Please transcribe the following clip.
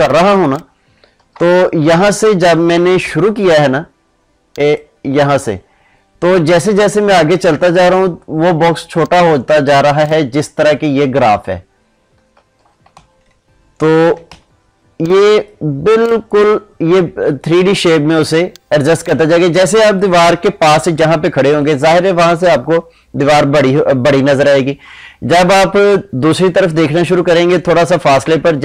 कर रहा हूं ना, तो यहां से जब मैंने शुरू किया है ना यहां से, तो जैसे जैसे मैं आगे चलता जा रहा हूं वो बॉक्स छोटा होता जा रहा है, जिस तरह की ये ग्राफ है। तो ये बिल्कुल ये 3D शेप में उसे एडजस्ट करता जाएगा। जैसे आप दीवार के पास जहां पे खड़े होंगे, जाहिर है वहां से आपको दीवार बड़ी नजर आएगी। जब आप दूसरी तरफ देखना शुरू करेंगे थोड़ा सा फासले पर,